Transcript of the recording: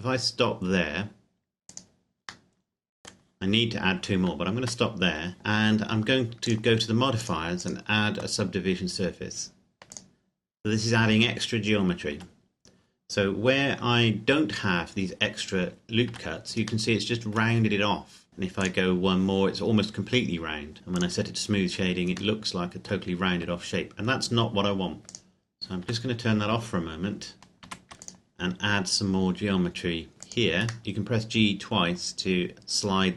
if I stop there, I need to add 2 more, but I'm going to stop there, and I'm going to go to the modifiers and add a subdivision surface. So this is adding extra geometry. So where I don't have these extra loop cuts, you can see it's just rounded it off. And if I go one more, it's almost completely round. And when I set it to smooth shading, it looks like a totally rounded off shape. And that's not what I want. So I'm just going to turn that off for a moment and add some more geometry here. You can press G twice to slide